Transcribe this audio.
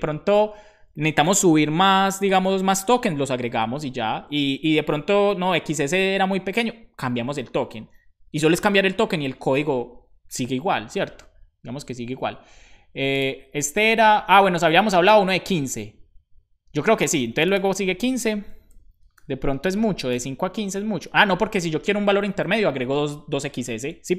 pronto necesitamos subir más, digamos, más tokens, los agregamos y ya. Y de pronto, no, XS era muy pequeño, cambiamos el token. Y solo es cambiar el token y el código sigue igual, ¿cierto? Digamos que sigue igual. Este era... bueno, habíamos hablado uno de 15. Yo creo que sí. Entonces luego sigue 15. De pronto es mucho. De 5 a 15 es mucho. No, porque si yo quiero un valor intermedio, agrego 2XS. Sí,